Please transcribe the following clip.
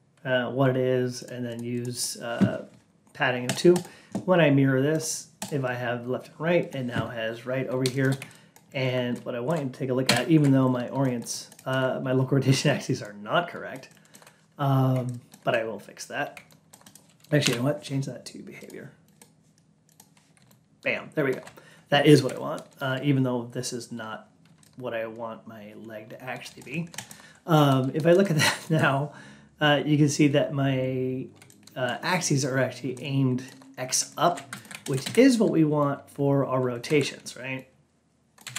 what it is, and then use padding of 2. When I mirror this, if I have left and right, it now has right over here. And what I want you to take a look at, even though my my local rotation axes are not correct, but I will fix that. Actually, you know what? Change that to behavior. Bam, there we go. That is what I want, even though this is not what I want my leg to actually be. If I look at that now, you can see that my axes are actually aimed X up, which is what we want for our rotations, right?